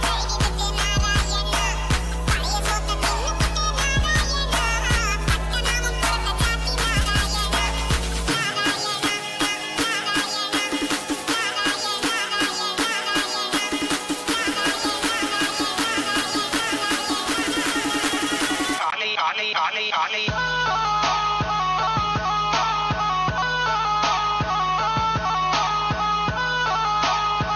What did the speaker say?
(no speech)